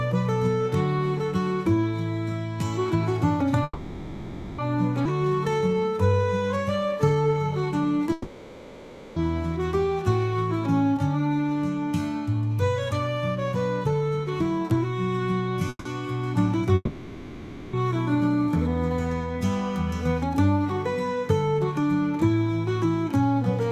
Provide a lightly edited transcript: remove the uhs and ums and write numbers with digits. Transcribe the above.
(no speech)